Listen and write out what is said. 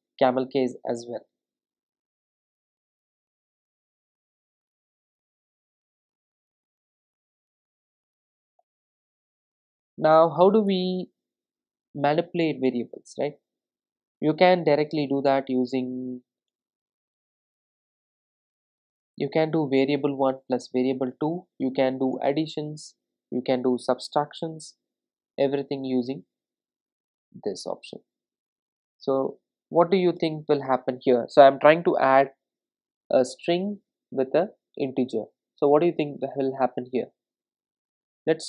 camel case as well. Now, how do we manipulate variables, right? You can directly do that using, you can do variable 1 plus variable 2, you can do additions, you can do subtractions, everything using this option. So what do you think will happen here? So I'm trying to add a string with an integer. So what do you think will happen here? Let's